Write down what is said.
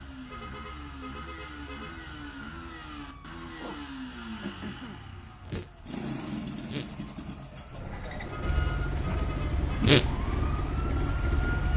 (no speech)